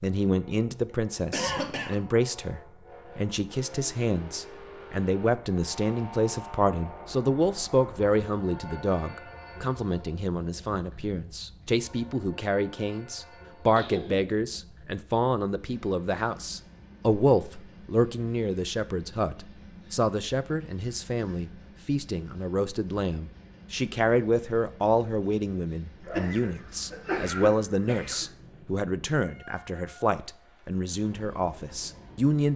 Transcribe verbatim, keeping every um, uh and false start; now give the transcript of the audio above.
Then he went in to the Princess and embraced her, and she kissed his hands, and they wept in the standing place of parting. So the wolf spoke very humbly to the dog, complimenting him on his fine appearance. Chase people who carry canes, bark at beggars, and fawn on the people of the house. A wolf, lurking near the shepherd's hut, saw the shepherd and his family feasting on a roasted lamb. She carried with her all her waiting women and eunuchs, as well as the nurse, who had returned after her flight and resumed her office. Union